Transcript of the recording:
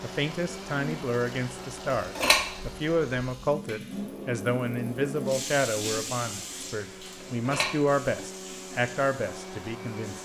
the faintest tiny blur against the stars, a few of them occulted, as though an invisible shadow were upon us. We must do our best, act our best to be convincing.